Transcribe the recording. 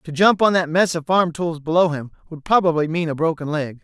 To jump on that mess of farm tools below him would probably mean a broken leg.